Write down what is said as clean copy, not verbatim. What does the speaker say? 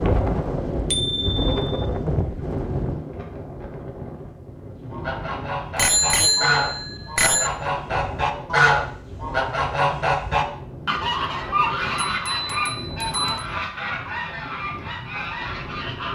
(no speech)